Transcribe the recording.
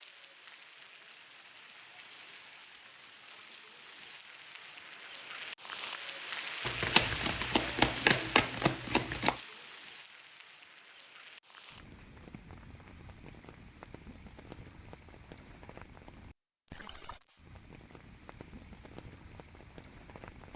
(no speech)